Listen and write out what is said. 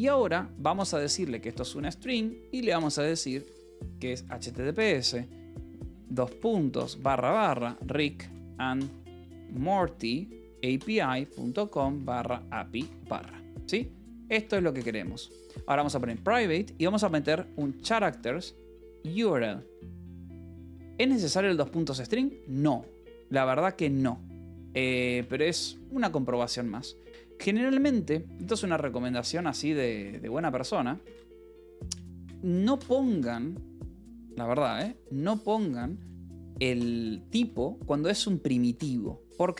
Y ahora vamos a decirle que esto es una string y le vamos a decir que es https://rickandmortyapi.com/API/. ¿Sí? Esto es lo que queremos. Ahora vamos a poner private y vamos a meter un characters URL. ¿Es necesario el 2 puntos string? No, la verdad que no. Pero es una comprobación más. Generalmente, esto es una recomendación así de buena persona. No pongan, la verdad, no pongan el tipo cuando es un primitivo. ¿Por qué?